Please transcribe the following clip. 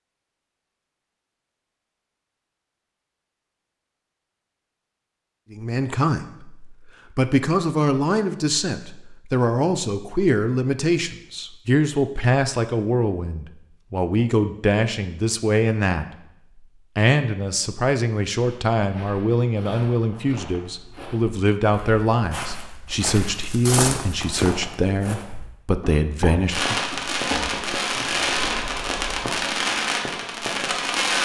Mankind. But because of our line of descent, there are also queer limitations. Years will pass like a whirlwind, while we go dashing this way and that. And in a surprisingly short time, our willing and unwilling fugitives will have lived out their lives. She searched here and she searched there, but they had vanished.